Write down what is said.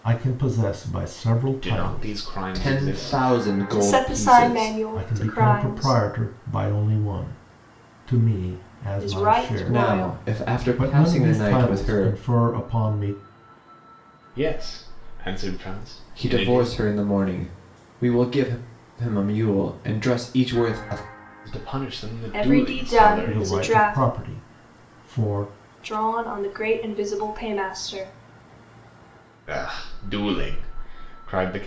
I can possess by several titles these crimes 10,000 gold set aside manual I can become crimes. Proprietor by only one. To me, as is my right share. Now, if after passing the night with her, confer upon me. Yes, answered Franz. He divorced her in the morning. We will give him a mule and dress each worth to punish them. Every deed done is a draft property, for drawn on the great invisible paymaster. Dueling, cried the